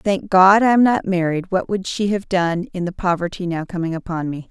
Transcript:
Thank God I'm not married. What would she have done in the poverty now coming upon me?